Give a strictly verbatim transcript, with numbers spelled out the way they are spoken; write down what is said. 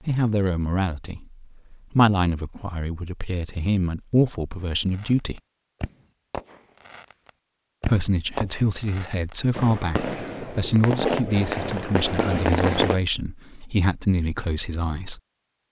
They have their own morality. My line of inquiry would appear to him an awful perversion of duty." Personage had tilted his head so far back that in order to keep the Assistant Commissioner under his observation he had to nearly close his eyes.